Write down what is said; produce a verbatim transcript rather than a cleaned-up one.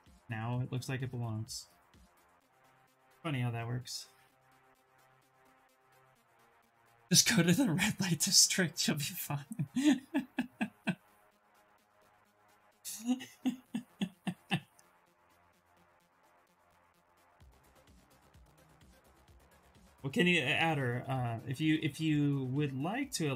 Now it looks like it belongs. Funny how that works. Just go to the red light district, you'll be fine. Well, can you, Adder, uh, if you if you would like to